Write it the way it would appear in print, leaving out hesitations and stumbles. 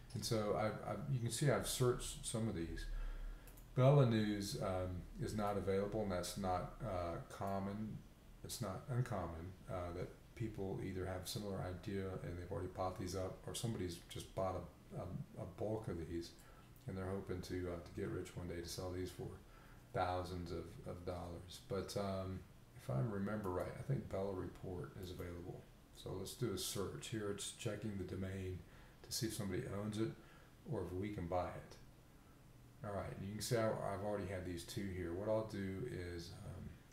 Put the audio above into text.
And so you can see I've searched some of these. Bella News is not available, and that's not common. It's not uncommon that people either have a similar idea and they've already bought these up, or somebody's just bought a bulk of these and they're hoping to get rich one day to sell these for thousands of dollars. But if I remember right, I think Bella Report is available. So let's do a search. Here it's checking the domain to see if somebody owns it or if we can buy it. All right, and you can see I've already had these two here. What I'll do is